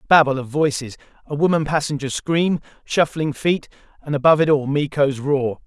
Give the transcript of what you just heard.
babble of voices, a woman passenger's scream, shuffling feet, and above it all Miko's roar.